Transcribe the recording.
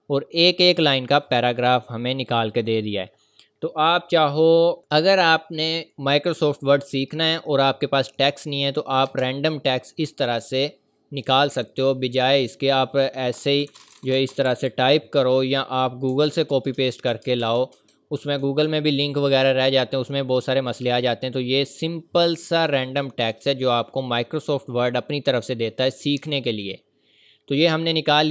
और एक एक लाइन का पैराग्राफ हमें निकाल के दे दिया है। तो आप चाहो, अगर आपने माइक्रोसॉफ्ट वर्ड सीखना है और आपके पास टेक्स्ट नहीं है तो आप रैंडम टेक्स्ट इस तरह से निकाल सकते हो, बजाय इसके आप ऐसे ही जो है इस तरह से टाइप करो, या आप गूगल से कॉपी पेस्ट करके लाओ। उसमें गूगल में भी लिंक वगैरह रह जाते हैं, उसमें बहुत सारे मसले आ जाते हैं। तो ये सिंपल सा रैंडम टेक्स्ट है जो आपको माइक्रोसॉफ्ट वर्ड अपनी तरफ से देता है सीखने के लिए। तो ये हमने निकाल